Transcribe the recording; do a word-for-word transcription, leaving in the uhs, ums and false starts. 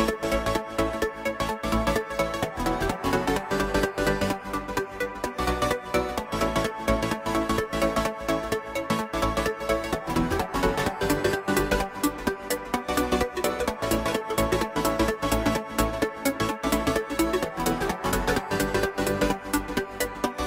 (no speech)